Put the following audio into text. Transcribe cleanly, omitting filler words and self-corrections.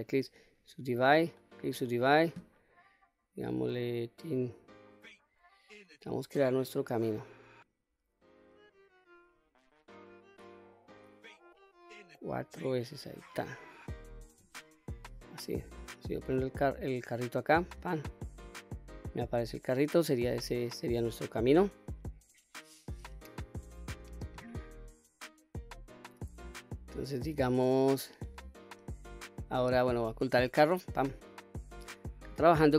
Clic su Divide, digámosle, vamos a crear nuestro camino. Cuatro veces, ahí está. Así voy a poner el carrito acá, pan. Me aparece el carrito, sería nuestro camino. Entonces digamos, ahora bueno, voy a ocultar el carro, pam. Trabajando